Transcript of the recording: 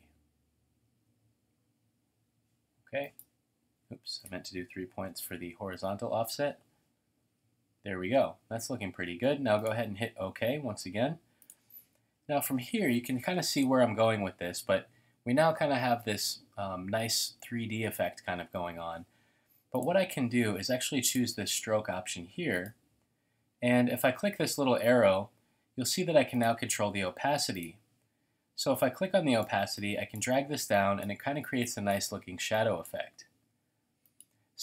Okay. Oops, I meant to do 3 points for the horizontal offset. There we go. That's looking pretty good. Now go ahead and hit OK once again. Now from here you can kind of see where I'm going with this, but we now kind of have this nice 3D effect kind of going on. But what I can do is actually choose this stroke option here, and if I click this little arrow, you'll see that I can now control the opacity. So if I click on the opacity, I can drag this down and it kind of creates a nice looking shadow effect.